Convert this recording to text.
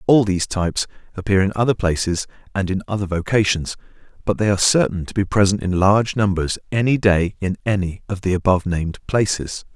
All these types appear in other places and in other vocations, but they are certain to be present in large numbers any day in any of the above-named places.